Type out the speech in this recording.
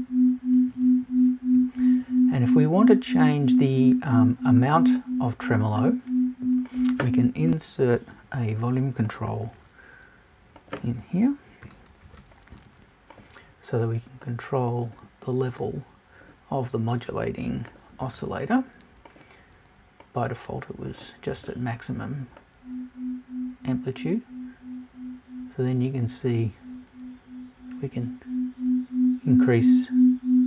And if we want to change the amount of tremolo, we can insert a volume control in here so that we can control the level of the modulating oscillator. By default it was just at maximum amplitude. So then you can see we can increase